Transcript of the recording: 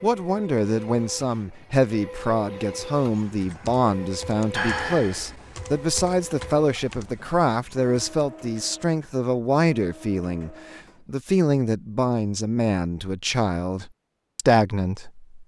What wonder that when some heavy prod gets home, the bond is found to be close, that besides the fellowship of the craft there is felt the strength of a wider feeling, the feeling that binds a man to a child. Stagnant.